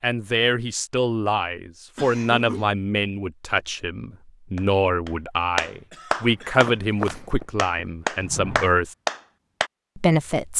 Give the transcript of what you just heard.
And there he still lies, for none of my men would touch him, nor would I. We covered him with quicklime and some earth. Benefits.